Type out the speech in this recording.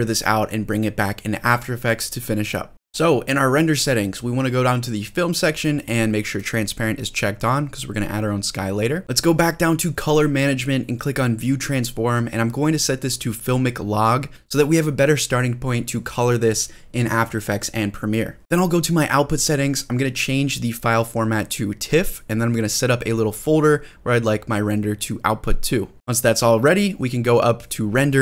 this out and bring it back in After Effects to finish up. So in our render settings, we want to go down to the film section and make sure transparent is checked on because we're going to add our own sky later. Let's go back down to color management and click on view transform, and I'm going to set this to filmic log so that we have a better starting point to color this in After Effects and Premiere. Then I'll go to my output settings. I'm going to change the file format to TIFF, and then I'm going to set up a little folder where I'd like my render to output to. Once that's all ready, we can go up to render